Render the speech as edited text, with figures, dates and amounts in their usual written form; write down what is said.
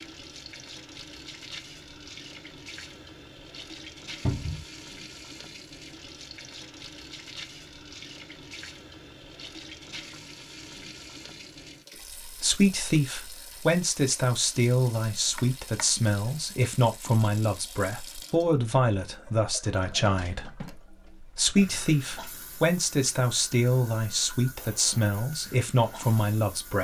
Sweet thief, whence didst thou steal thy sweet that smells, if not from my love's breath? Forward violet, thus did I chide. Sweet thief, whence didst thou steal thy sweet that smells, if not from my love's breath?